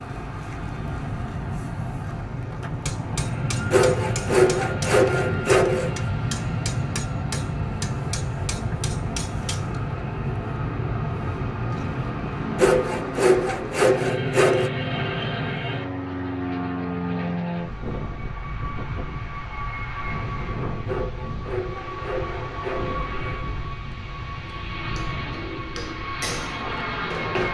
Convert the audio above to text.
(no speech)